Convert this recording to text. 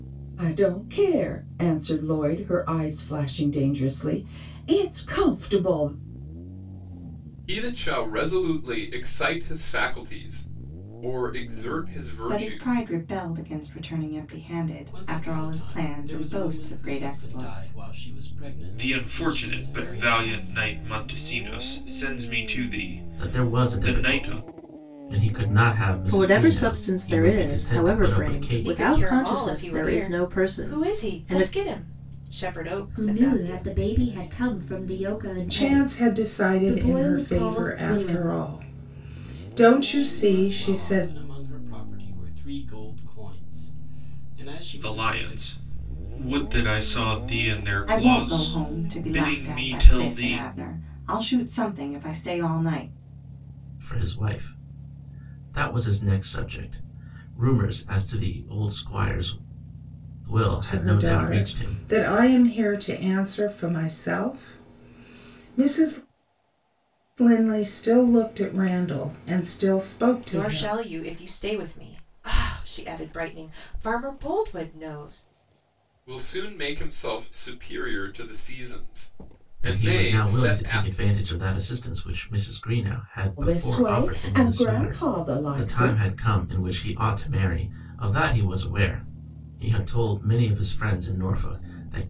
"I don't care," answered Lloyd, her eyes flashing dangerously. "It's comfortable." He that shall resolutely excite his faculties, or exert his virtue. But his pride rebelled against returning empty-handed, after all his plans and boasts of great exploits. The unfortunate but valiant knight Montesinos sends me to thee. That there was the knight of, and he could not have. For whatever substance there is, however framed, without consciousness there is no person. Who is he? Let's get him. Shepherd Oak who knew that the baby had come from the Yoka and Chance had decided in her favor after all. "Don't you see," she said. Among her property were 3 gold coins. And as she was the lions. Would that I saw thee in their claws. I won't go home to be laughed at by Chris and Abner. I'll shoot something if I stay all night. For his wife. That was his next subject. Rumors as to the old squire's will had no doubt reached him. That I am here to answer for myself? Mrs. Linley still looked at Randall and still spoke to him. "Nor shall you if you stay with me. Ah," she added, brightening, "Farmer Boldwood knows. Will soon make himself superior to the seasons. And he was now willing to take advantage of that assistance which Mrs. Greenow had before offered him in the Grandfather likes the time had come in which he ought to marry. Of that he was aware. He had told many of his friends in Norfolk that